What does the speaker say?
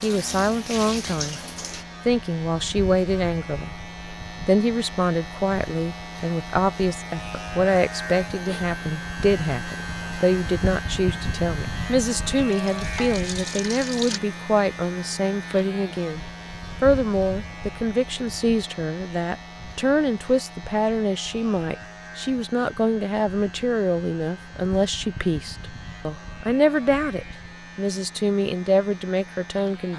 He was silent a long time, thinking while she waited angrily. Then he responded quietly and with obvious effort. "What I expected to happen did happen, though you did not choose to tell me." Mrs. Toomey had the feeling that they never would be quite on the same footing again. Furthermore, the conviction seized her that, turn and twist the pattern as she might, she was not going to have material enough unless she pieced. "I never doubt it." Mrs. Toomey endeavored to make her tone convincing.